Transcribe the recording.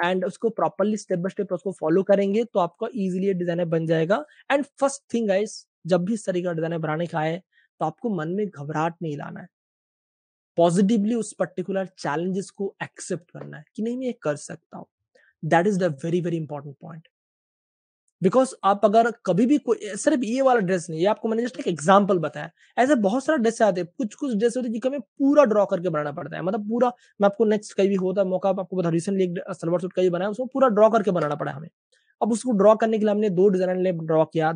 And उसको properly step by step उसको follow करेंगे तो आपका इजीली ये डिजाइनर बन जाएगा। एंड फर्स्ट थिंग गाइस, जब भी इस तरीके का डिजाइनर बनाने का है तो आपको मन में घबराहट नहीं लाना है, पॉजिटिवली उस पर्टिकुलर चैलेंजेस को एक्सेप्ट करना है कि नहीं मैं ये कर सकता हूँ। That is the very very important point. Because आप अगर कभी भी कोई सिर्फ ये वाला ड्रेस नहीं, ये आपको मैंने जस्ट एक एग्जांपल बताया, ऐसे बहुत सारा ड्रेस आते हैं, कुछ ड्रेस होते हैं जिनको हमें पूरा ड्रॉ करके बनाना पड़ता है, मतलब पूरा। मैं आपको नेक्स्ट कहीं भी होता मौका आपको बता, रिसेंटली एक सलवार सूट का ही बनाया, उसको पूरा ड्रॉ करके बनाना पड़ा हमें। अब उसको ड्रॉ करने के लिए हमने 2 डिजाइन ड्रॉ किया,